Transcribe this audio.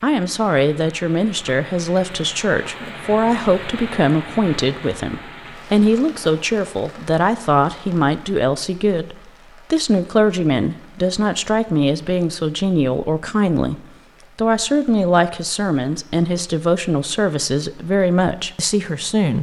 I am sorry that your minister has left his church, for I hope to become acquainted with him. And he looked so cheerful that I thought he might do Elsie good. This new clergyman does not strike me as being so genial or kindly, though I certainly like his sermons and his devotional services very much. See her soon.